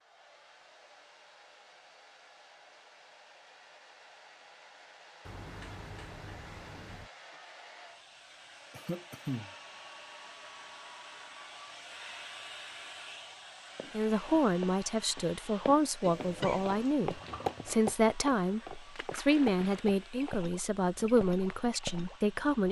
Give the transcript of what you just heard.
And the horn might have stood for Hornswoggle for all I knew. Since that time, 3 men had made inquiries about the woman in question. They commonly